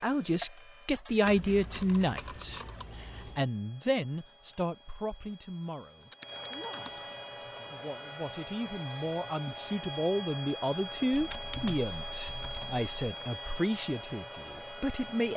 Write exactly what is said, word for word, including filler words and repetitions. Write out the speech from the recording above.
I'll just get the idea tonight, and then start properly tomorrow. What, was it even more unsuitable than the other two? Brilliant, I said appreciatively. But it may